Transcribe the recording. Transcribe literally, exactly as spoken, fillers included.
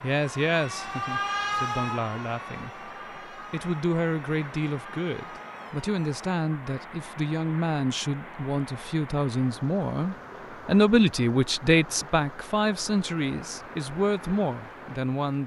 Yes, yes, said Danglars, laughing. It would do her a great deal of good. But you understand that if the young man should want a few thousands more, a nobility which dates back five centuries is worth more than one